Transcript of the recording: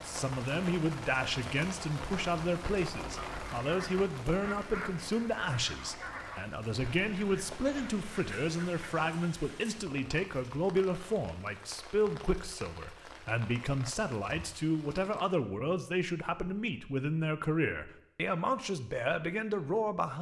Some of them he would dash against and push out of their places. Others he would burn up and consume to ashes. And others again he would split into fritters, and their fragments would instantly take a globular form like spilled quicksilver and become satellites to whatever other worlds they should happen to meet within their career. A monstrous bear began to roar behind